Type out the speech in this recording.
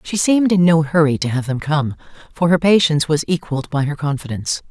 She seemed in no hurry to have them come, for her patience was equaled by her confidence.